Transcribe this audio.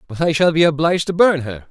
but I shall be obliged to burn her.